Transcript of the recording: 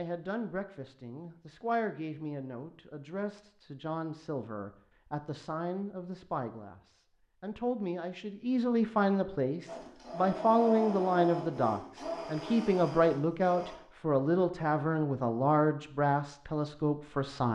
I had done breakfasting, the squire gave me a note addressed to John Silver at the sign of the Spyglass, and told me I should easily find the place by following the line of the docks and keeping a bright lookout for a little tavern with a large brass telescope for sign.